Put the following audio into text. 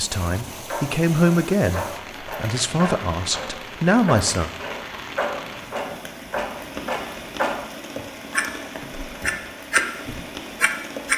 This time he came home again, and his father asked, "Now, my son?"